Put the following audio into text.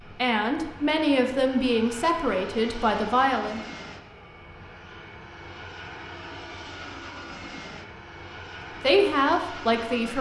and many of them being separated by the violin. They have, like the